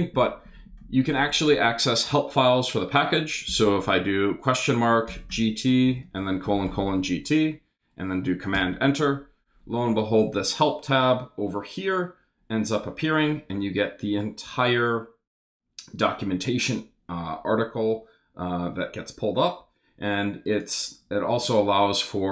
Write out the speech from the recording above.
but you can actually access help files for the package. So if I do $GT and then : GT and then do Command Enter, lo and behold, this help tab over here ends up appearing, and you get the entire documentation article that gets pulled up. And it also allows for